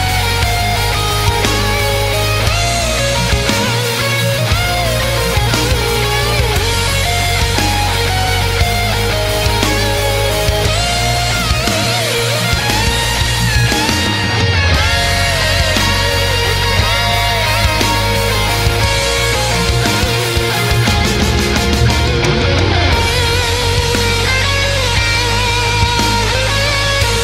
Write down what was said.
(no speech)